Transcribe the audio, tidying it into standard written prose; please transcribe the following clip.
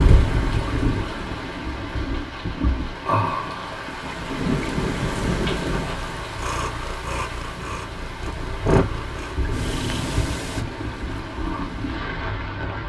(no speech)